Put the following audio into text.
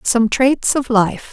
Some traits of life.